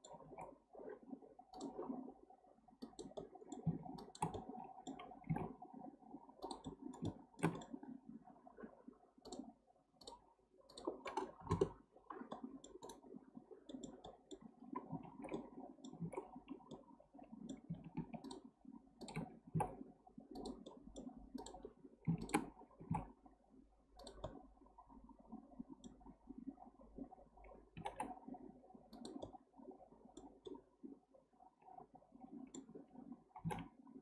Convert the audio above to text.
(no speech)